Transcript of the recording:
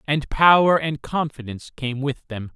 and power and confidence came with them.